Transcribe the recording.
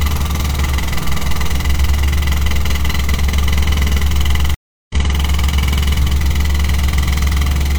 (no speech)